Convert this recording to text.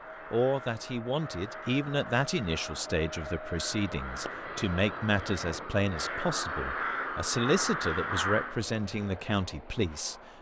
or that he wanted, even at that initial stage of the proceedings, to make matters as plain as possible, a solicitor that was representing the county police